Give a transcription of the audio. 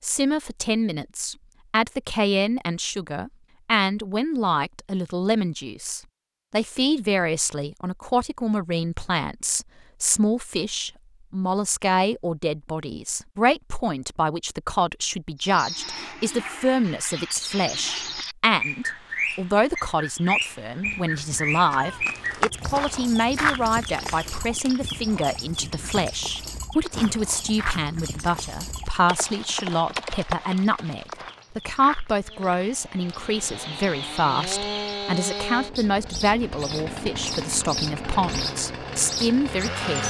Simmer for 10 minutes. Add the cayenne and sugar, and, when liked, a little lemon juice. They feed variously on aquatic or marine plants, small fish, molluscae or dead bodies. Great point by which the cod should be judged is the firmness of its flesh, and, although the cod is not firm when it is alive, its quality may be arrived at by pressing the finger into the flesh. Put it into a stew pan with butter, parsley, shallot, pepper and nutmeg. The carp both grows and increases very fast, and is accounted the most valuable of all fish for the stocking of ponds. Skim very carefully